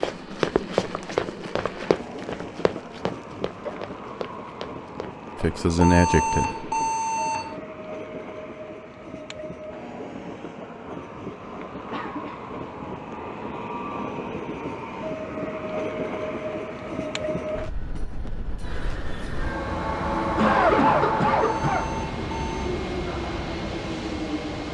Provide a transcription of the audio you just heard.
Fix is an adjective.